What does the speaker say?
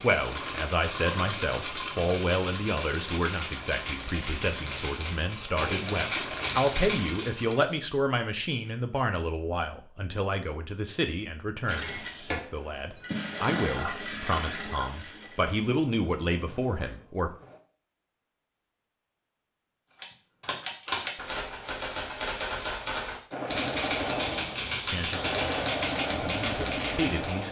Well, as I said myself, Falwell and the others, who were not exactly prepossessing sort of men, started well. I'll pay you if you'll let me store my machine in the barn a little while, until I go into the city and return, spoke the lad. I will, promised Tom, but he little knew what lay before him, or...